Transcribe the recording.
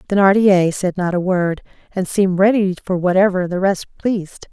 Thénardier said not a word, and seemed ready for whatever the rest pleased.